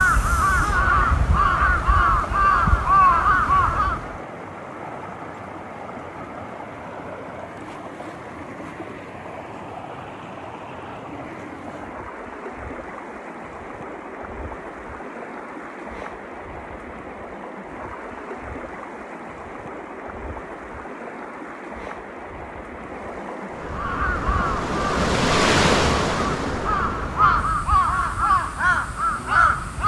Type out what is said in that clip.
(no speech)